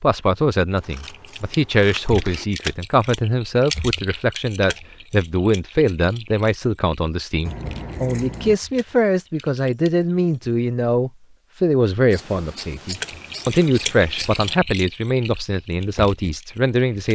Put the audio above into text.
Passepartout said nothing, but he cherished hope in secret and comforted himself with the reflection that if the wind failed them, they might still count on the steam. Only kiss me first because I didn't mean to, you know. Philly was very fond of Sadie. Continued fresh, but unhappily it remained obstinately in the southeast, rendering the